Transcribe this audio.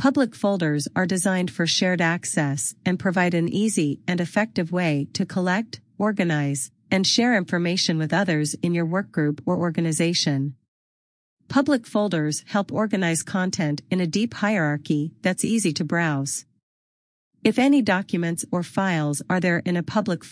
Public folders are designed for shared access and provide an easy and effective way to collect, organize, and share information with others in your workgroup or organization. Public folders help organize content in a deep hierarchy that's easy to browse. If any documents or files are there in a public